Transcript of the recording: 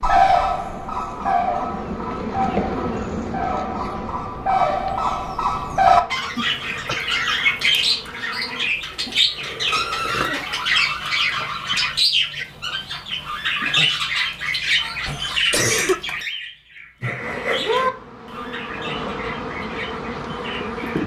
(no speech)